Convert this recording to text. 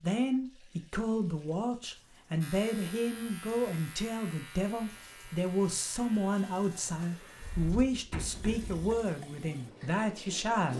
Then he called the watch and bade him go and tell the devil there was someone outside who wished to speak a word with him. That he shall.